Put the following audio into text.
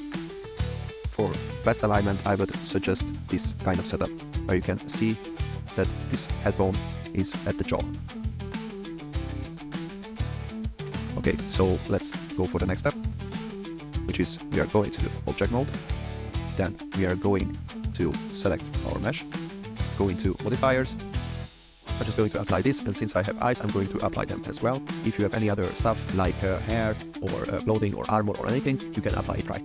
For best alignment, I would suggest this kind of setup, where you can see that this headbone is at the jaw. Okay, so let's go for the next step, which is we are going to object mode. Then we are going to select our mesh, go into modifiers. I'm just going to apply this, and since I have eyes, I'm going to apply them as well. If you have any other stuff like hair or clothing or armor or anything, you can apply it right